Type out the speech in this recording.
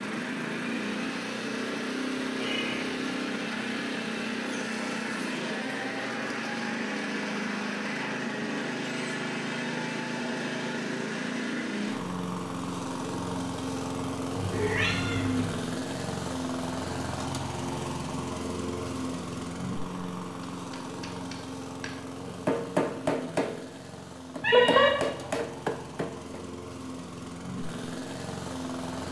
(no speech)